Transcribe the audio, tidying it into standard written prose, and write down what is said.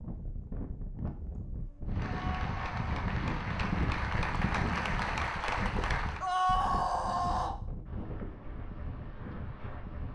(no speech)